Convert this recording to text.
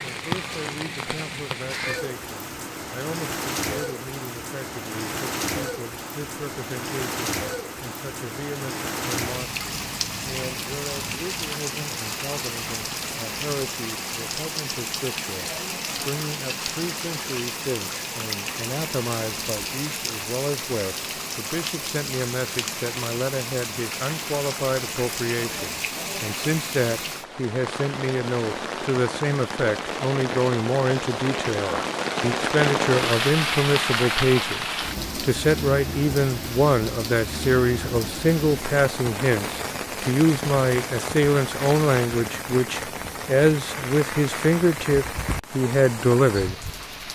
If they read the pamphlet of accusation, I almost consider the meeting effectively such a piece of misrepresentation and such a vehement animosity. And whereas Lutheranism and Calvinism are heresies repugnant to Scripture, springing up 3 centuries since and anathematized by East as well as West, the bishop sent me a message that my letter had his unqualified appropriation, and since that, he has sent me a note to the same effect, only going more into detail, the expenditure of impermissible pages, to set right even one of that series of single passing hints, to use my assailant's own language, which, as with his fingertip he had delivered,